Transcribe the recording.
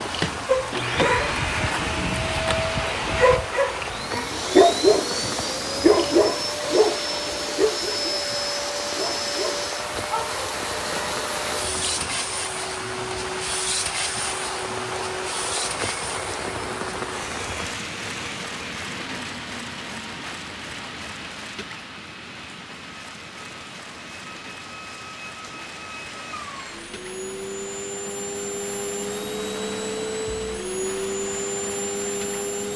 (no speech)